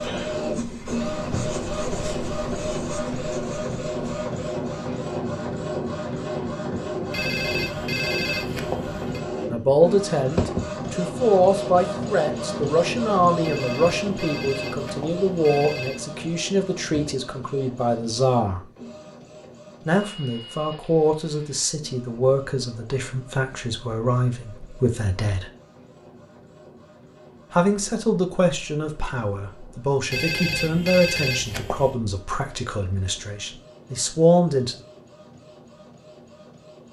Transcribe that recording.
A bold attempt to force by threats the Russian army and the Russian people to continue the war in execution of the treaties concluded by the Tsar. Now from the far quarters of the city the workers of the different factories were arriving with their dead. Having settled the question of power, the Bolsheviki turned their attention to problems of practical administration. They swarmed into